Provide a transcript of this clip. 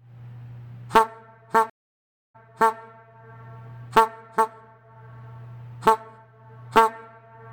(no speech)